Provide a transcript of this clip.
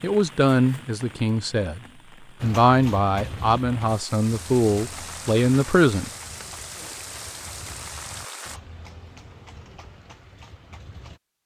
It was done as the king said, and by and by Ibn Hassan the fool lay in the prison.